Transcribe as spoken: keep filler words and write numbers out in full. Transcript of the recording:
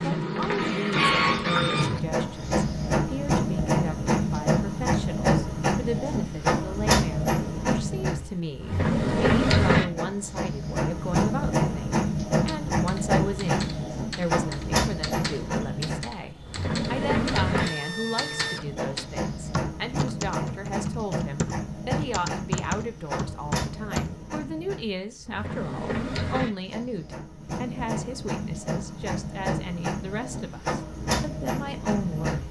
All of these and suggestions appear to be conducted by professionals for the benefit of the layman, which seems to me to be a rather one-sided way of going about the thing. And once I was in, there was nothing for them to do but let me stay. I then found a man who likes to do those things, and whose doctor has told him that he ought to be out of doors all the time, for the newt is, after all, only a newt, and has his weaknesses just as any of the rest of us. But then my own work